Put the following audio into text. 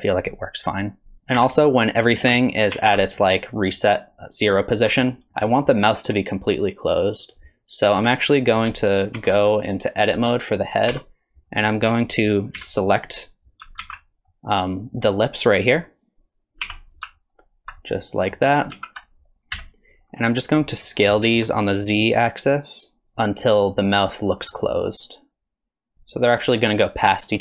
feel like it works fine. And also when everything is at its like reset 0 position, I want the mouth to be completely closed. So I'm actually going to go into edit mode for the head, and I'm going to select the lips right here, just like that. And I'm just going to scale these on the Z axis until the mouth looks closed. So they're actually going to go past each